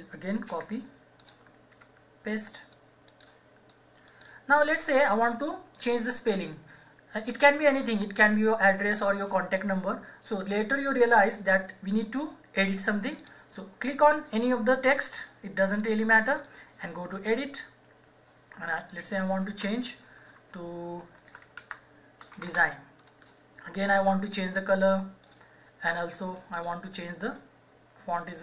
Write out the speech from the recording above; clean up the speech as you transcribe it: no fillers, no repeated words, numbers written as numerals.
again copy, paste. Now let's say I want to change the spelling. It can be anything, it can be your address or your contact number. So later you realize that we need to edit something. So click on any of the text, it doesn't really matter, and go to edit. And let's say I want to change to design. Again I want to change the color, and also I want to change the font is